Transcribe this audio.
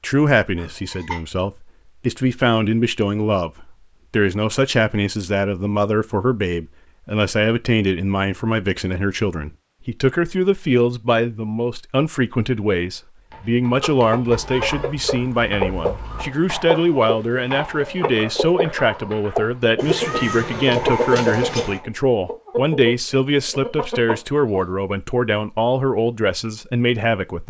True happiness, he said to himself, is to be found in bestowing love. There is no such happiness as that of the mother for her babe, unless I have attained it in mine for my vixen and her children. He took her through the fields by the most unfrequented ways, being much alarmed lest they should be seen by anyone. She grew steadily wilder, and after a few days so intractable with her that Mr. Tebrick again took her under his complete control. One day Sylvia slipped upstairs to her wardrobe and tore down all her old dresses and made havoc with them.